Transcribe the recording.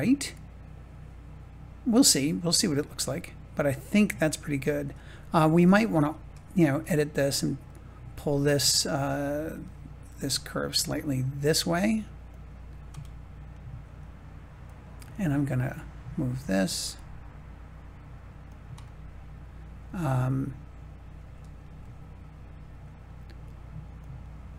right? We'll see. We'll see what it looks like. But I think that's pretty good. We might want to, you know, edit this and pull this this curve slightly this way. And I'm going to move this.